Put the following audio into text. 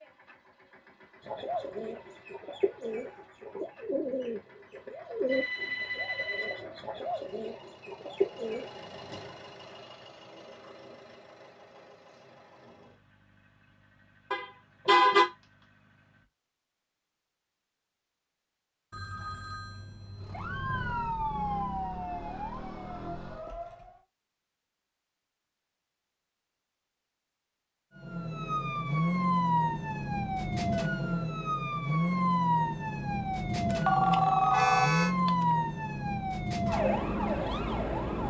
(no speech)